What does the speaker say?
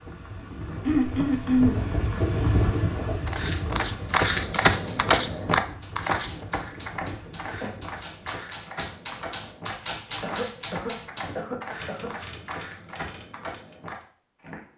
(no speech)